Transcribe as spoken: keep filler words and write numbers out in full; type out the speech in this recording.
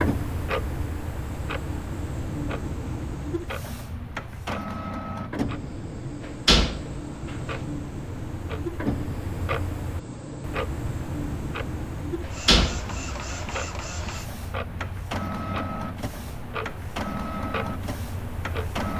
(no speech)